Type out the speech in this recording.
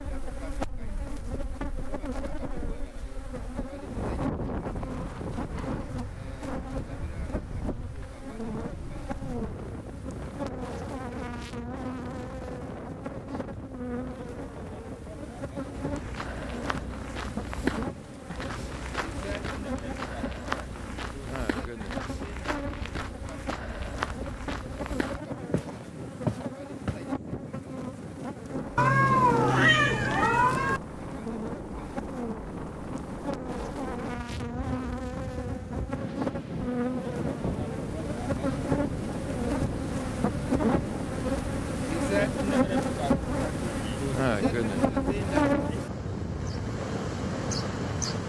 Oh, goodness.